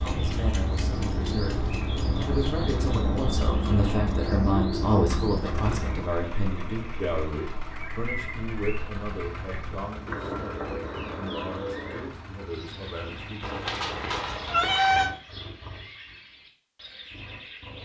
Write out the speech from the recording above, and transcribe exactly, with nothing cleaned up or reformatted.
This manner was somewhat reserved. It was rendered somewhat more so from the fact that her mind was always full of the prospect of our impending doom. Gallery, furnished me with another had prominently and large pillars of antique.